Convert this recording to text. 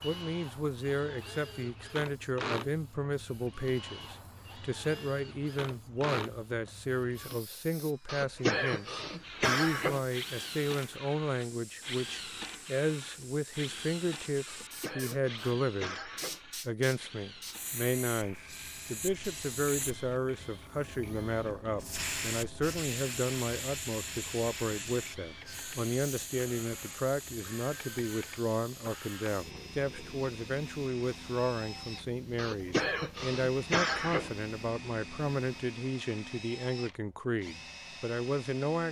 What means was there except the expenditure of impermissible pages to set right even one of that series of single passing hints, to use my assailant's own language, which, as with his fingertips he had delivered, against me. May 9th. The bishops are very desirous of hushing the matter up, and I certainly have done my utmost to cooperate with them, on the understanding that the tract is not to be withdrawn or condemned. Steps towards eventually withdrawing from St. Mary's, and I was not confident about my permanent adhesion to the Anglican creed, but I was in no